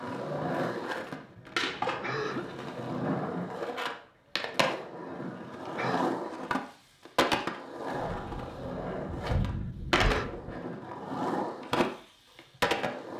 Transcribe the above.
(no speech)